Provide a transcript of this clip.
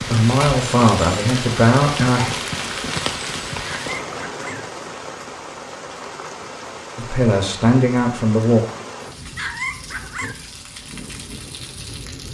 a mile farther. We have to bow our pillar standing out from the wall.